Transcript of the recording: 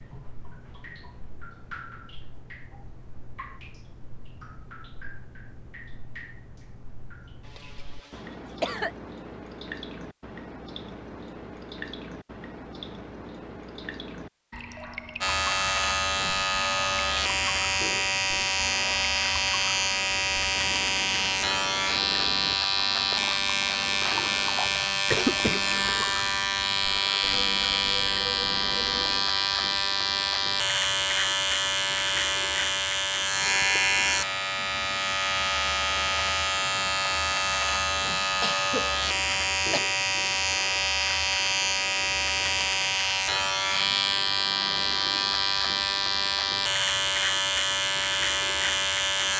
(no speech)